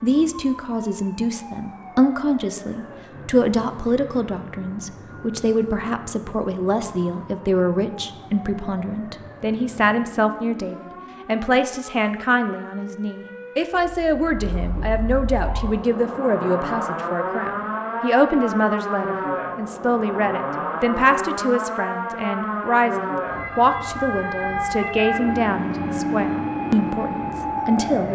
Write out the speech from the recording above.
These two causes induced them, unconsciously, to adopt political doctrines which they would perhaps support with less zeal if they were rich and preponderant. Then he sat himself near David, and placed his hand kindly on his knee. "If I say a word to him, I have no doubt he would give the 4 of you a passage for a crown." He opened his mother's letter, and slowly read it, then passed it to his friend, and, rising, walked to the window and stood gazing down into the square. Importance, until